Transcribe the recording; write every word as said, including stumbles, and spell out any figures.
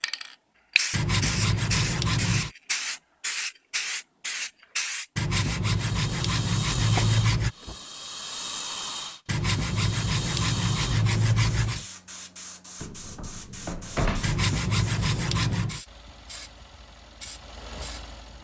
(no speech)